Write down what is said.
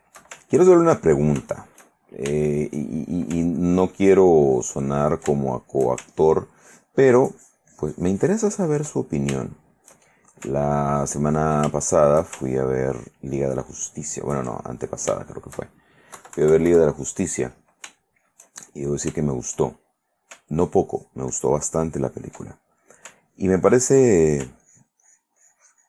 Quiero hacerle una pregunta. Y no quiero sonar como coactor, pero pues me interesa saber su opinión. La semana pasada fui a ver Liga de la Justicia. Bueno, no, antepasada creo que fue. Fui a ver Liga de la Justicia. Y debo decir que me gustó. No poco, me gustó bastante la película. Y me parece